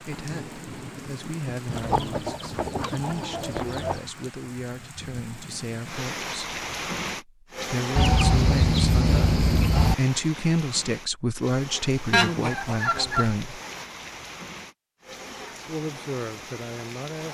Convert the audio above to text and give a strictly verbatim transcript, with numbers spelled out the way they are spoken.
It had, as we have in our voices, a niche to direct us whither we are to turn to say our prayers. There were also lamps hung up, and two candlesticks with large tapers of white wax burning. You will observe that I am not